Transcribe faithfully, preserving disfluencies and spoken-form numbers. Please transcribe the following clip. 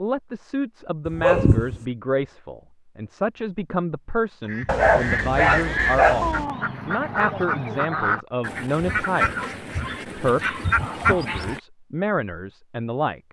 Let the suits of the maskers be graceful, and such as become the person when the visors are off, not after examples of known attire, Turks, soldiers, mariners, and the like.